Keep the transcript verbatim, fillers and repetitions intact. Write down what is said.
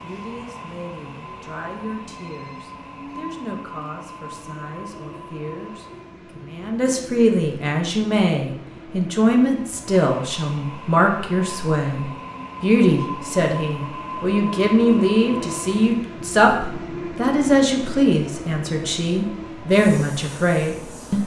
Beauteous lady, dry your tears. There's no cause for sighs or fears. Command as freely as you may. Enjoyment still shall mark your sway. Beauty, said he, will you give me leave to see you sup? That is as you please, answered she, very much afraid.